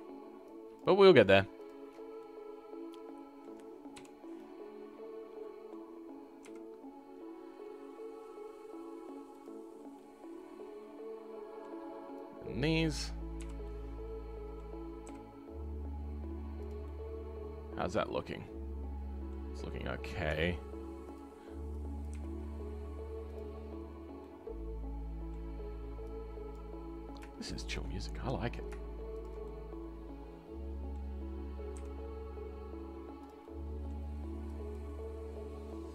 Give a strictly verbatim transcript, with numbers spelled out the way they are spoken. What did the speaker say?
But we'll get there. And these. How's that looking? It's looking okay. This is chill music. I like it.